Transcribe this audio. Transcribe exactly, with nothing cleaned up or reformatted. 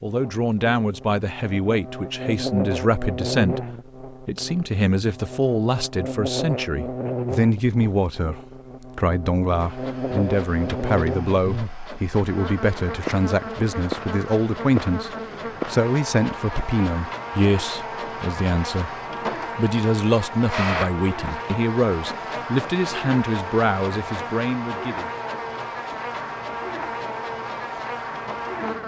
Although drawn downwards by the heavy weight which hastened his rapid descent, it seemed to him as if the fall lasted for a century. "Then give me water," cried Danglars, endeavouring to parry the blow. He thought it would be better to transact business with his old acquaintance, so he sent for Peppino. "Yes," was the answer, "but it has lost nothing by waiting." He arose, lifted his hand to his brow as if his brain were giddy.